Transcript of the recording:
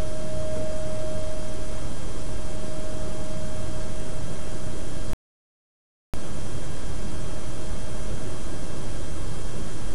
(no speech)